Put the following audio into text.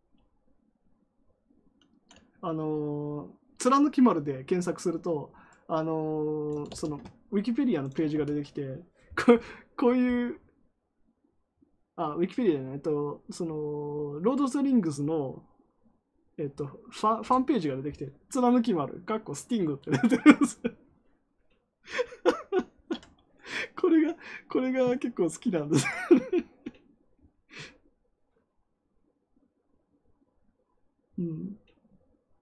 貫き丸で検索すると、そのウィキペディアのページが出てきて、こういう、ウィキペディアじゃない、その、ロード・オブ・ザ・リングスの、ファンページが出てきて、貫き丸、スティングって出てるんです。これが結構好きなんです。うん。